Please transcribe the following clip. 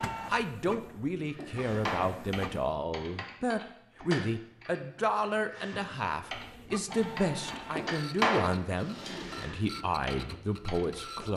I don't really care about them at all. But really, $1.50 is the best I can do on them. And he eyed the poet's clothes.